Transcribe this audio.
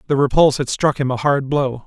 The repulse had struck him a hard blow.